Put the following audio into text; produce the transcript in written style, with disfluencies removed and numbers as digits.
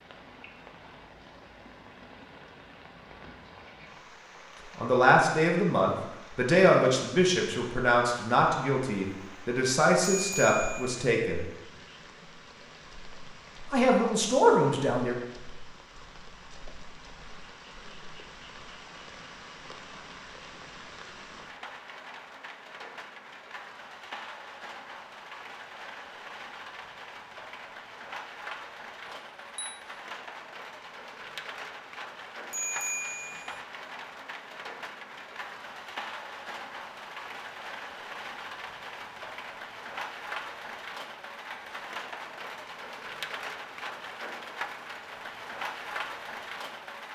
On the last day of the month, the day on which the bishops were pronounced not guilty, the decisive step was taken. I have little storerooms down there.